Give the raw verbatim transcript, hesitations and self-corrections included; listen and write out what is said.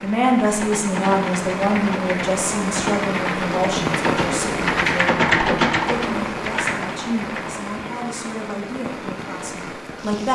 The man thus hastening on was the one whom we had just seen struggling with convulsions after sitting at the door of the thinking of the dress on the chimney piece, and I had a sort of idea of the crossing, like that.